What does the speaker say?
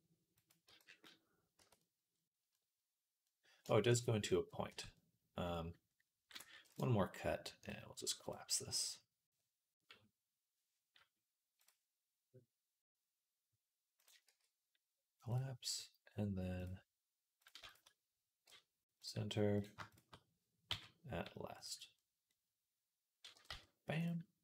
Oh, it does go into a point. One more cut, and we'll just collapse this. Collapse, and then center at last. Bam.